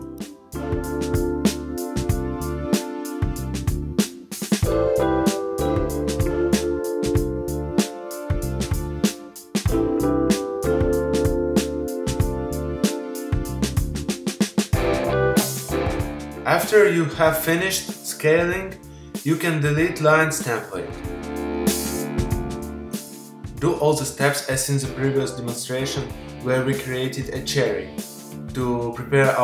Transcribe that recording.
After you have finished scaling, you can delete Lines template. Do all the steps as in the previous demonstration where we created a cherry to prepare